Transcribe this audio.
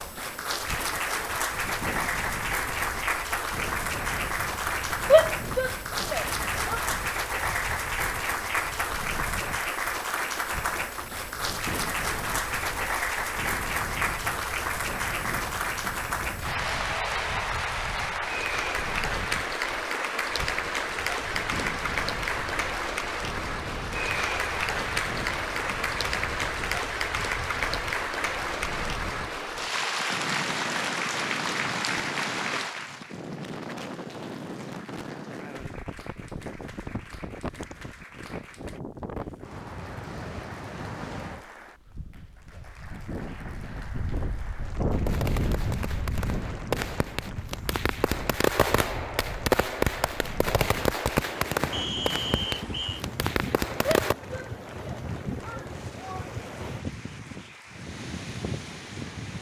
(no speech)